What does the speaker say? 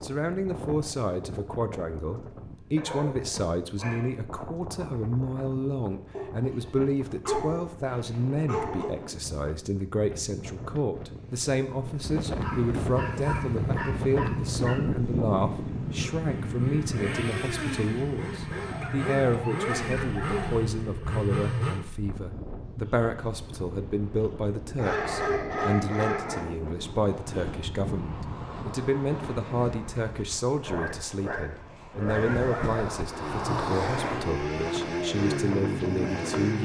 Surrounding the four sides of a quadrangle, each one of its sides was nearly 1/4 of a mile long, and it was believed that 12,000 men could be exercised in the great central court. The same officers who would front death on the battlefield with the song and the laugh shrank from meeting it in the hospital walls, the air of which was heavy with the poison of cholera and fever. The barrack hospital had been built by the Turks and lent to the English by the Turkish government. It had been meant for the hardy Turkish soldiery to sleep in, and there were no appliances to fit it for a hospital, which she was to live for nearly 2 years.